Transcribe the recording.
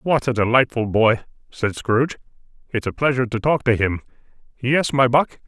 "What a delightful boy," said Scrooge. "It's a pleasure to talk to him. Yes, my buck?"